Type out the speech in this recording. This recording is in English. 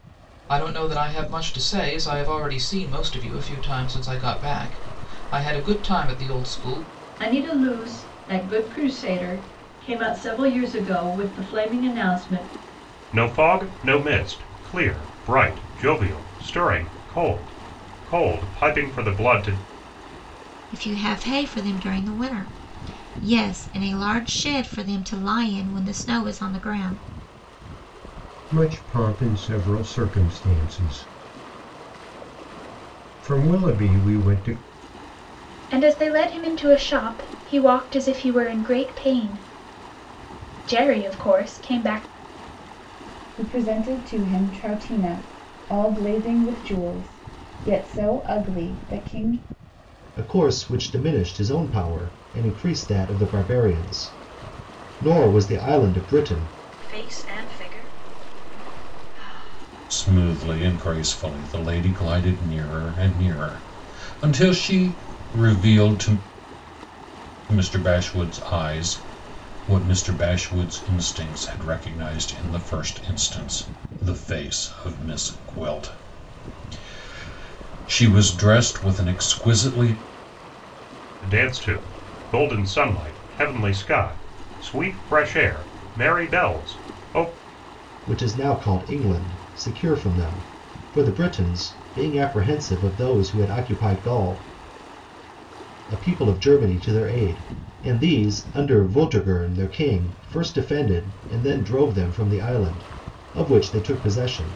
"I don't know that I have much to say, as I have already seen most of you a few times since I got back. I had a good time at the old school." Anita Loos, that good crusader, came out several years ago with the flaming announcement, "No fog, no mist, clear, bright, jovial, stirring, cold, cold, piping for the blood to..." "If you have hay for them during the winter. Yes, and a large shed for them to lie in when the snow is on the ground." Much pomp in several circumstances. From Willoughby we went to... And as they led him into a shop, he walked as if he were in great pain. Jerry, of course, came back, who presented to him Troutina, all blazing with jewels, yet so ugly that King... A course which diminished his own power and increased that of the barbarians. Nor was the island of Britain, face and figure. Smoothly and gracefully the lady glided nearer and nearer, until she revealed to Mr. Bashwood's eyes what Mr. Bashwood's instincts had recognized in the first instance, the face of Miss Gwilt. She was dressed with an exquisitely... dance to, golden sunlight, heavenly sky, sweet fresh air, merry bells, which is now called England, secure from them, for the Britons, being apprehensive of those who had occupied Gaul, a people of Germany to their aid, and these, under Vortigern their king, first defended and then drove them from the island, of which they took possession.